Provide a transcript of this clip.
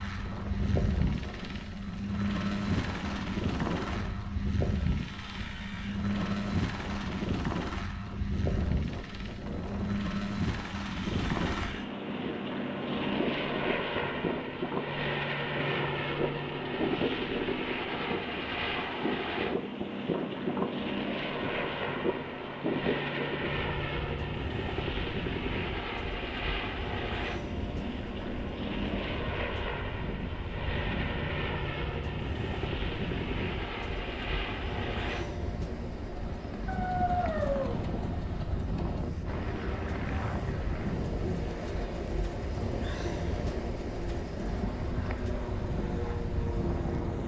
(no speech)